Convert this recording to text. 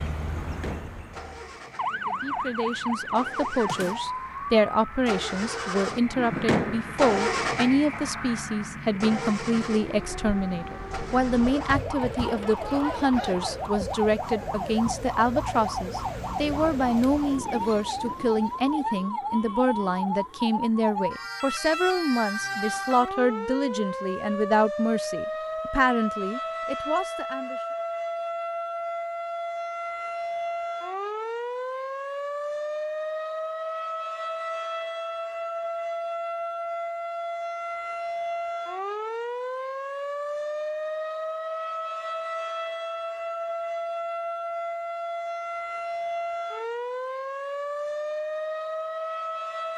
The depredations of the poachers, their operations were interrupted before any of the species had been completely exterminated. While the main activity of the plume hunters was directed against the albatrosses, they were by no means averse to killing anything in the bird line that came in their way. For several months, they slaughtered diligently and without mercy. Apparently, it was the ambition.